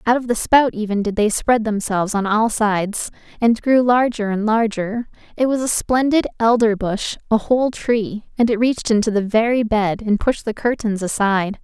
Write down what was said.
Out of the spout even did they spread themselves on all sides, and grew larger and larger. It was a splendid elder bush, a whole tree, and it reached into the very bed and pushed the curtains aside.